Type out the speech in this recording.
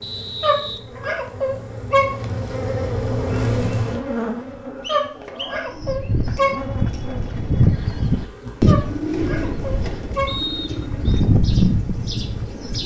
(no speech)